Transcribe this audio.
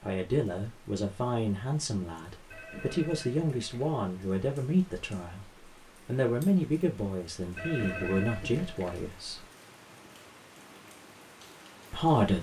Iadilla was a fine, handsome lad, but he was the youngest one who had ever made the trial, and there were many bigger boys than he who were not yet warriors. "Pardon,"